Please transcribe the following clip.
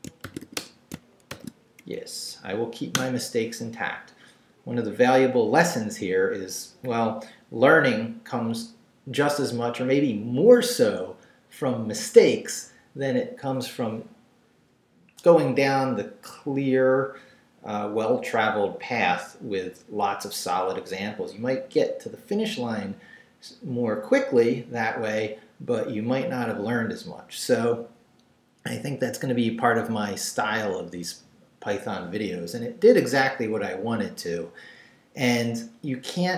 Yes, I will keep my mistakes intact. One of the valuable lessons here is, well, learning comes just as much or maybe more so from mistakes than it comes from going down the clear, well-traveled path with lots of solid examples. You might get to the finish line more quickly that way, but you might not have learned as much. So I think that's going to be part of my style of these Python videos, and it did exactly what I wanted to. And you can't